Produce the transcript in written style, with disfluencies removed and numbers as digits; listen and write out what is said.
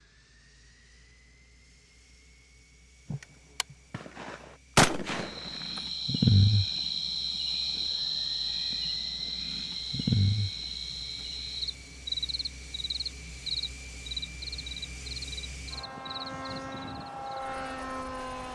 (no speech)